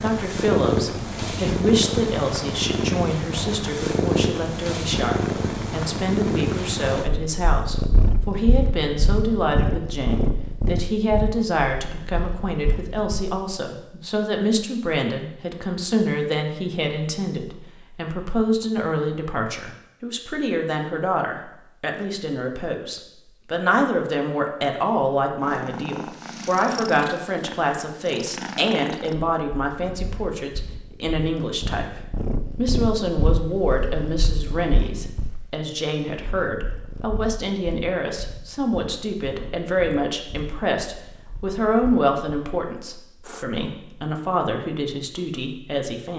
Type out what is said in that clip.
Dr. Phillips had wished that Elsie should join her sister before she left Derbyshire, and spend a week or so at his house, for he had been so delighted with Jane that he had a desire to become acquainted with Elsie also, so that Mr. Brandon had come sooner than he had intended, and proposed an early departure. She was prettier than her daughter, at least in repose, but neither of them were at all like my ideal, for I forgot the French class of face, and embodied my fancy portraits in an English type. Miss Wilson was ward of Mrs. Rennie's, as Jane had heard, a West Indian heiress, somewhat stupid, and very much impressed with her own wealth and importance, for me, and a father who did his duty as he fancied.